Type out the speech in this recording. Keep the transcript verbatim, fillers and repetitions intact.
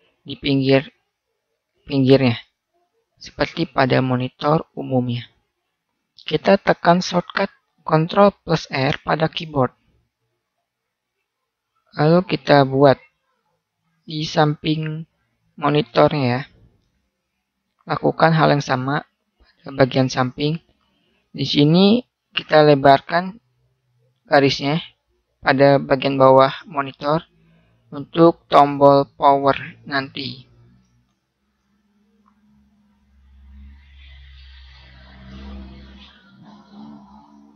di pinggir-pinggirnya, seperti pada monitor umumnya. Kita tekan shortcut Ctrl plus R pada keyboard. Lalu kita buat di samping monitornya ya. Lakukan hal yang sama pada bagian samping. Di sini kita lebarkan garisnya pada bagian bawah monitor untuk tombol power nanti.